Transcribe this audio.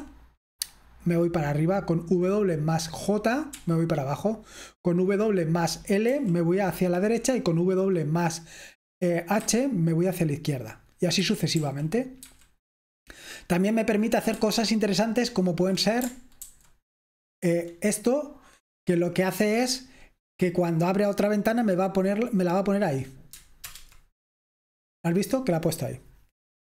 me voy para arriba, con W más J me voy para abajo, con W más L me voy hacia la derecha y con W más H me voy hacia la izquierda, y así sucesivamente. También me permite hacer cosas interesantes como pueden ser esto, que lo que hace es que cuando abra otra ventana me la va a poner ahí. ¿Has visto? Que la ha puesto ahí.